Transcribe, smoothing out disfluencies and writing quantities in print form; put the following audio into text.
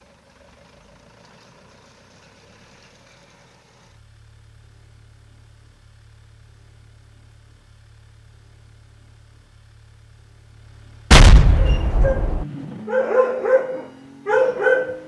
(no speech)